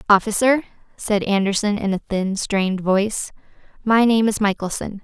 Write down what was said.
"Officer," said Anderson in a thin, strained voice, "my name is Michelson.